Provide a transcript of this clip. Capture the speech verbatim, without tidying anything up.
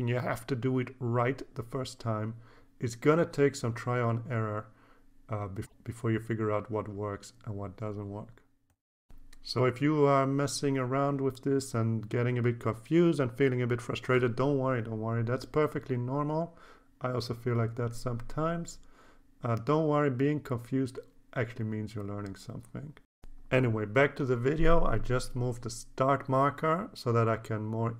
You have to do it right the first time. It's gonna take some trial and error uh, be before you figure out what works and what doesn't work. So if you are messing around with this and getting a bit confused and feeling a bit frustrated, don't worry, don't worry. That's perfectly normal. I also feel like that sometimes. Uh, don't worry, being confused actually means you're learning something. Anyway, back to the video. I just moved the start marker so that I can more